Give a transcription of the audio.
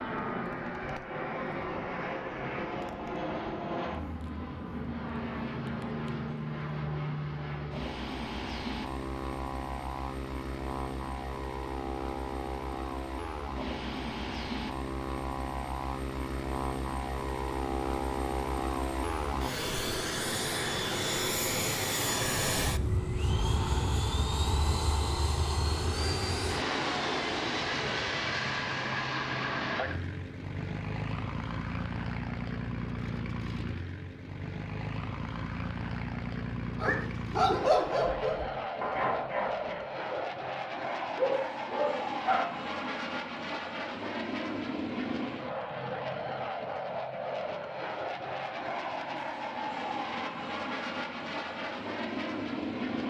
(no speech)